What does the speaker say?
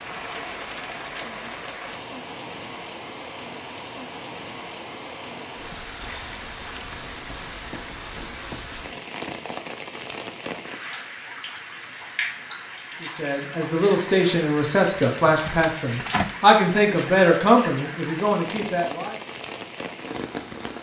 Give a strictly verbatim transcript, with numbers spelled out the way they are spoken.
He said, as the little station in Reseska flashed past them. I can think of better company if you're going to keep that light.